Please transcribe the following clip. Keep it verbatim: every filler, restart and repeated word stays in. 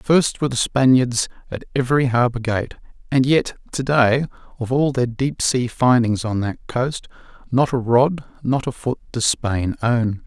First were the Spaniards at every harbour gate, and yet today, of all their deep-sea findings on that coast, not a rod, not a foot does Spain own.